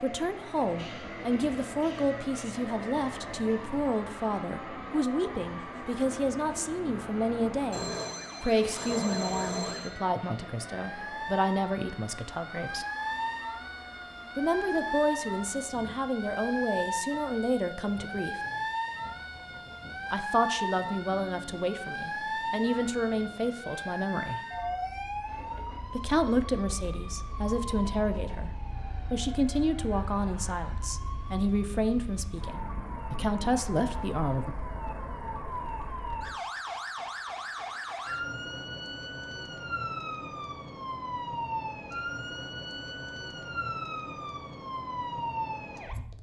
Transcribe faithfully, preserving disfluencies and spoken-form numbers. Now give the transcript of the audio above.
Return home, and give the four gold pieces you have left to your poor old father, who is weeping because he has not seen you for many a day." "Pray excuse me, madame," replied Monte Cristo, "but I never eat muscatel grapes." Remember that boys who insist on having their own way sooner or later come to grief. I thought she loved me well enough to wait for me, and even to remain faithful to my memory. The Count looked at Mercedes, as if to interrogate her, but she continued to walk on in silence, and he refrained from speaking. The Countess left the arm of